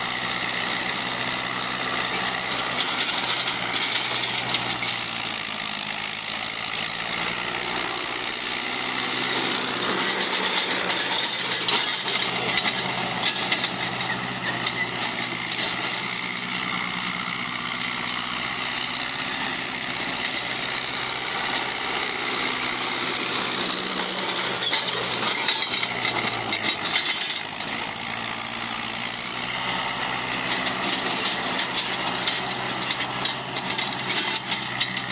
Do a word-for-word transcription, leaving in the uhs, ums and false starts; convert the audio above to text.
(no speech)